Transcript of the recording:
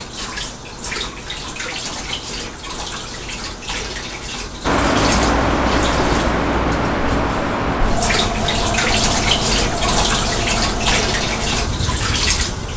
(no speech)